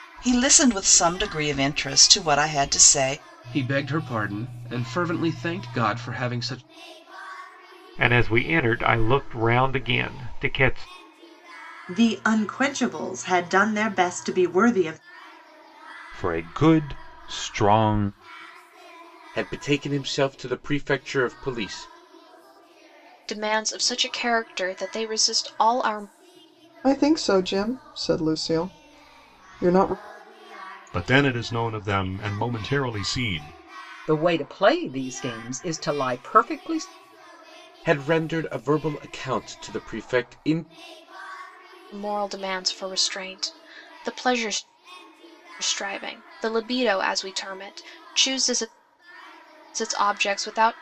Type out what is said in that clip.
He listened with some degree of interest to what I had to say. He begged her pardon, and fervently thanked God for having such... And as we entered, I looked round again to catch... The Unquenchables had done their best to be worthy of... For a good, strong... had betaken himself to the prefecture of police. Demands of such a character that they resist all our... I think so, Jim, said Lucille. You're not... But then it is known of them and momentarily seen. The way to play these games is to lie perfectly... Had rendered a verbal account to the prefect in... Moral demands for restraint, the pleasures striving, the libido as we term it, chooses its objects without